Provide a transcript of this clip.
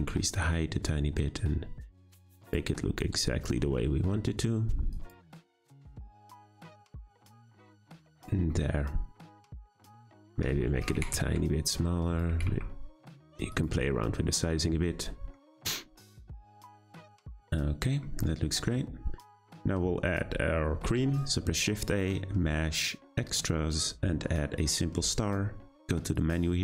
increase the height a tiny bit and make it look exactly the way we want it to. And there. Maybe make it a tiny bit smaller. You can play around with the sizing a bit. Okay, that looks great. Now we'll add our cream, so press Shift A, mash extras and add a simple star. Go to the menu here.